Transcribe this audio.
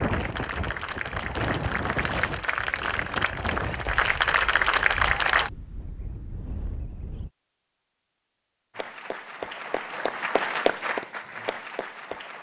(no speech)